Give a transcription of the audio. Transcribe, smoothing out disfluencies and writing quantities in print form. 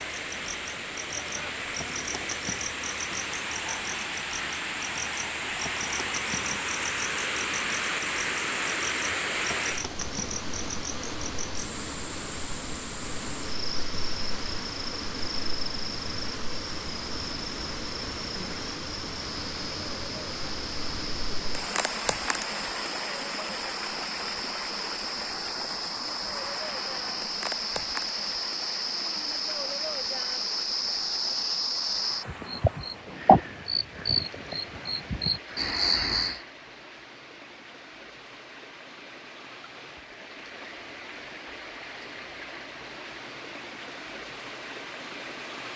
(no speech)